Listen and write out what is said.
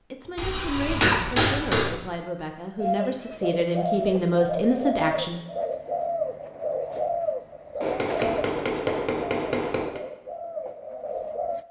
It's my Hudson raisins for dinner, replied Rebecca, who never succeeded in keeping the most innocent action.